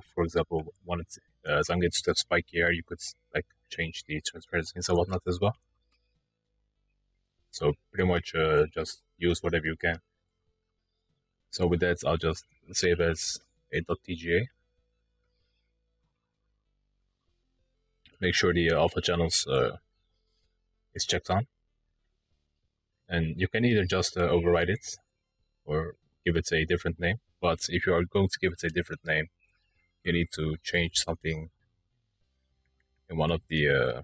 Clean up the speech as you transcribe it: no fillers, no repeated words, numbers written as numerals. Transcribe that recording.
for example, want some gets to spike here, you could like change the transparency and whatnot as well. So pretty much just use whatever you can. So with that, I'll just save as a.tga. Make sure the alpha channels is checked on. And you can either just override it or give it a different name. But if you are going to give it a different name, you need to change something in one of the